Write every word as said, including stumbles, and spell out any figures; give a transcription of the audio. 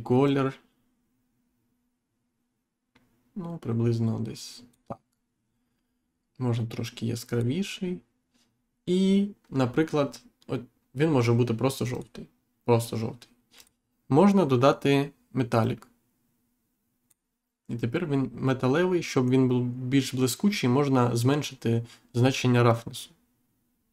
колір. Ну, приблизно десь так. Можна трошки яскравіший. І, наприклад, от він може бути просто жовтий. Просто жовтий. Можна додати металік. І тепер він металевий, щоб він був більш блискучий, можна зменшити значення рафнесу.